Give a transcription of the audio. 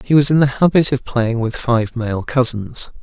He was in the habit of playing with 5 male cousins.